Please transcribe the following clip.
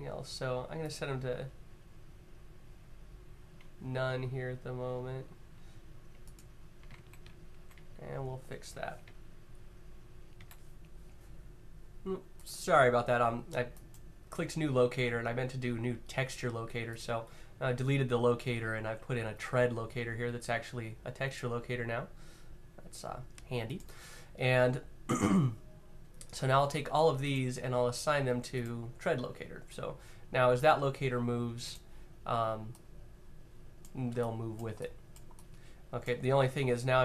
else. So I'm going to set them to none here at the moment. And we'll fix that. Sorry about that. I clicked new locator and I meant to do new texture locator, so I deleted the locator and I put in a tread locator here that's actually a texture locator now. That's handy. And so now I'll take all of these and I'll assign them to tread locator. So now as that locator moves, they'll move with it. Okay, the only thing is now